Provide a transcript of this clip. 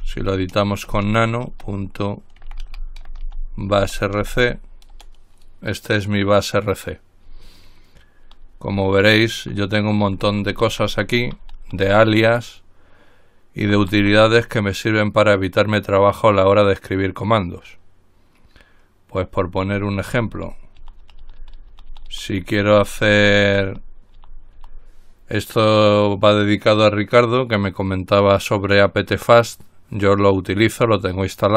Si lo editamos con nano.baseRC, este es mi baseRC. Como veréis, yo tengo un montón de cosas aquí, de alias y de utilidades que me sirven para evitarme trabajo a la hora de escribir comandos. Pues por poner un ejemplo, si quiero hacer... Esto va dedicado a Ricardo, que me comentaba sobre apt-fast. Yo lo utilizo, lo tengo instalado.